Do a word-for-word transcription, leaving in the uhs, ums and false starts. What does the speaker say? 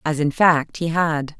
as in fact he had.